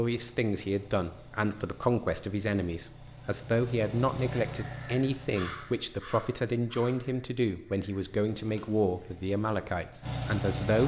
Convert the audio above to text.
glorious things he had done, and for the conquest of his enemies, as though he had not neglected anything which the prophet had enjoined him to do when he was going to make war with the Amalekites, and as though